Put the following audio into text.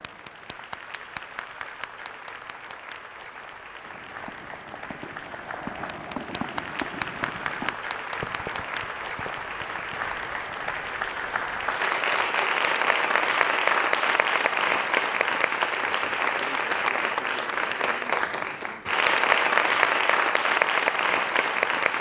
(no speech)